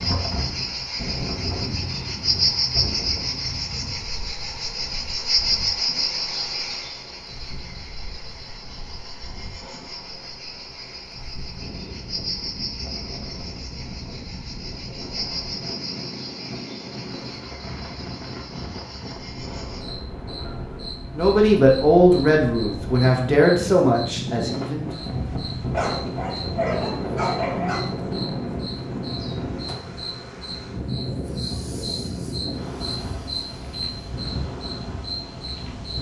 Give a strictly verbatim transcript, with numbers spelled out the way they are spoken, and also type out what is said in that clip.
Nobody but old Red Ruth would have dared so much as even...